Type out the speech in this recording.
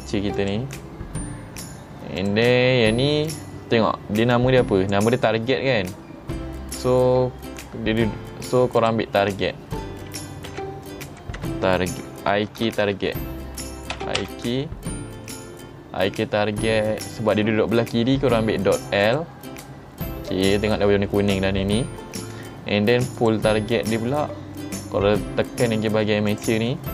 cik kita ni. And then yang ni tengok dia nama dia apa? Nama dia target kan. So korang ambil target. IK target. Sebab dia duduk belah kiri, korang ambil .l. Okay, tengok dah warna kuning dah ni. And then pull target dia pula, korang tekan lagi bahagian armature ni.